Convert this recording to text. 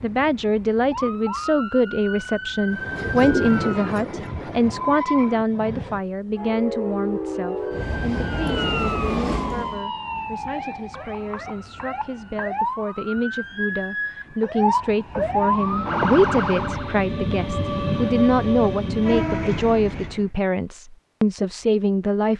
The badger, delighted with so good a reception, went into the hut, and squatting down by the fire, began to warm itself. And the priest, with renewed fervor, recited his prayers and struck his bell before the image of Buddha, looking straight before him. "Wait a bit," cried the guest, who did not know what to make of the joy of the two parents. "Of saving the life